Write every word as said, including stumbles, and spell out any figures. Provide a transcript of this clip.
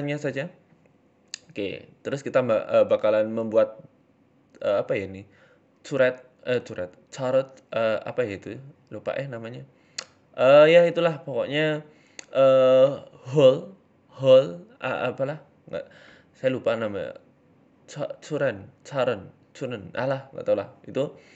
saja. Oke, terus kita uh, bakalan membuat uh, apa ya ini? Surat, uh, surat, carot, uh, apa ya itu? Lupa eh namanya. Uh, ya itulah pokoknya uh, whole, whole, uh, apalah? Nggak, saya lupa namanya. Curan, caran, curan, alah nggak tahu lah. Itu